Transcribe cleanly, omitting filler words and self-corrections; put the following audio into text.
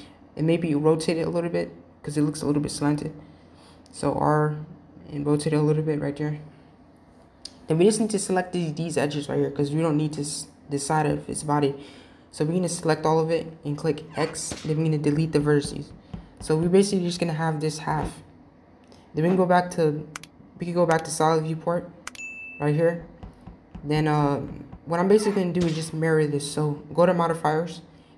and maybe rotate it a little bit because it looks a little bit slanted. So R and rotate it a little bit right there. Then we just need to select these edges right here because we don't need to decide if it's body. So we're going to select all of it and click X. Then we're going to delete the vertices. So we're basically just going to have this half. Then we can go back to solid viewport right here. Then what I'm basically going to do is just mirror this. So go to modifiers